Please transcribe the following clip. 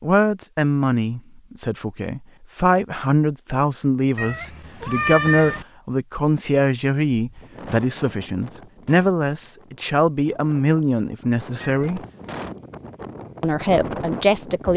"Words and money," said Fouquet. 500,000 livres to the governor of the Conciergerie, that is sufficient. Nevertheless, it shall be 1 million if necessary." On her hip and gesticulating